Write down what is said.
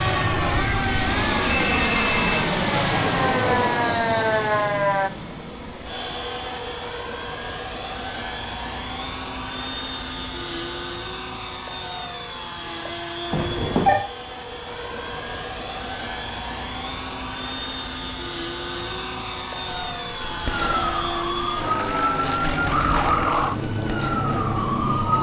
(no speech)